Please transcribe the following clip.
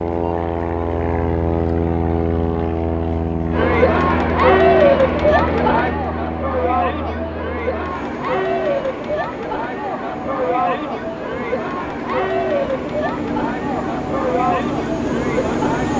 (no speech)